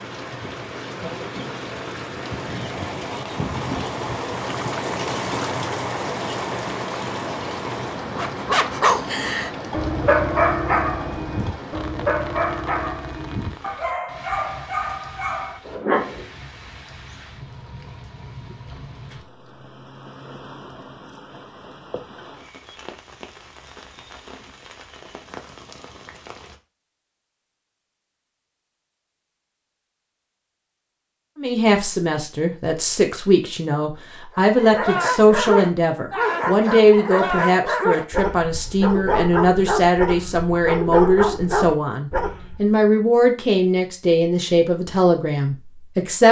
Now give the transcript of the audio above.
Me half semester, that's 6 weeks, I've elected social endeavor. One day we go perhaps for a trip on a steamer, and another Saturday somewhere in motors, and so on. And my reward came next day in the shape of a telegram. Accept